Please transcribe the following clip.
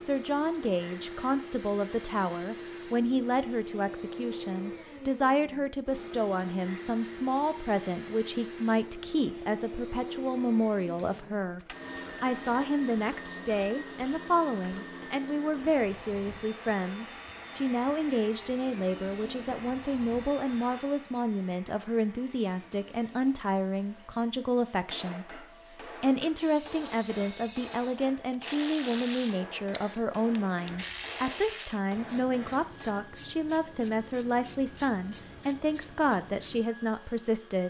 Sir John Gage, Constable of the Tower, when he led her to execution, desired her to bestow on him some small present which he might keep as a perpetual memorial of her. I saw him the next day and the following, and we were very seriously friends. She now engaged in a labor which is at once a noble and marvelous monument of her enthusiastic and untiring conjugal affection, an interesting evidence of the elegant and truly womanly nature of her own mind. At this time, knowing Klopstock, she loves him as her lively son, and thanks God that she has not persisted.